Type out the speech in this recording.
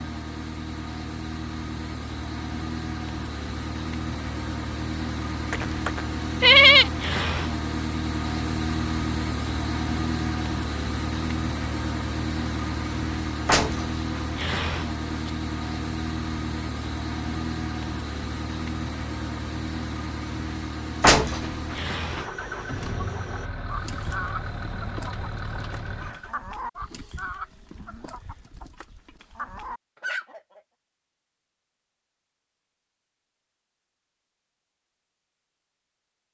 (no speech)